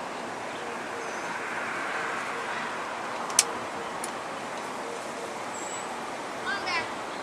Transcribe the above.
(no speech)